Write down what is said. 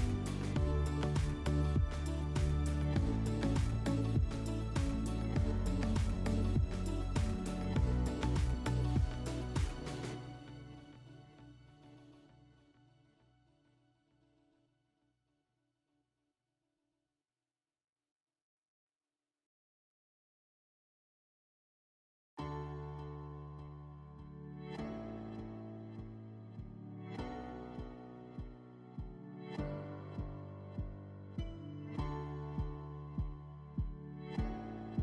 (no speech)